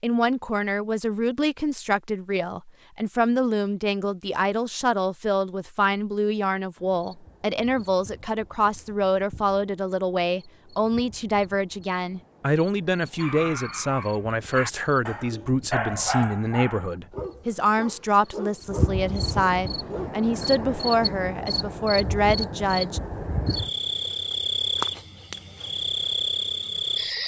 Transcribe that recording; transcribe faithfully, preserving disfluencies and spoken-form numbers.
In one corner was a rudely constructed reel, and from the loom dangled the idle shuttle filled with fine blue yarn of wool. At intervals it cut across the road or followed it a little way, only to diverge again. I had only been a few days at Tsavo when I first heard that these brutes had been seen in the neighborhood. His arms dropped listlessly at his side, and he stood before her as before a dread judge.